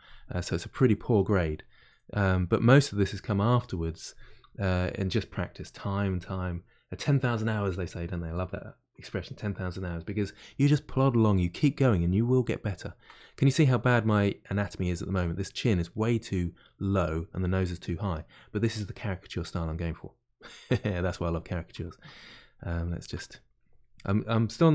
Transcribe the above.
So it's a pretty poor grade. But most of this has come afterwards in just practice, time. 10,000 hours, they say, don't they? I love that expression, 10,000 hours, because you just plod along, you keep going, and you will get better. Can you see how bad my anatomy is at the moment? This chin is way too low and the nose is too high, but this is the caricature style I'm going for. That's why I love caricatures. Let's just... I'm still